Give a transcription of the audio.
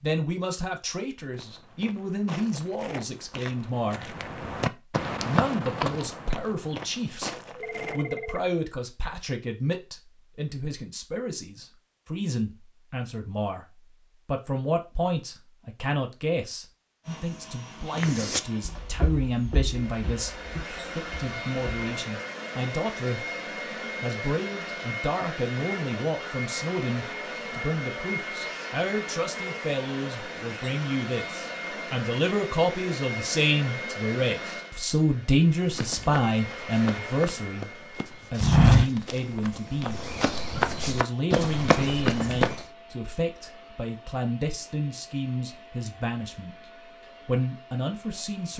"Then we must have traitors, even within these walls," exclaimed Mar. "None but the most powerful chiefs would the proud Cospatrick admit into his conspiracies." "Treason," answered Mar; "but from what point I cannot guess. He thinks to blind us to his towering ambition by this fictive moderation. My daughter has braved a dark and lonely walk from Snowdon to bring the proofs. Our trusty fellows will bring you this, and deliver copies of the same to the rest." So dangerous a spy and adversary as she deemed Edwin to be, she was laboring day and night to effect by clandestine schemes his banishment, when an unforeseen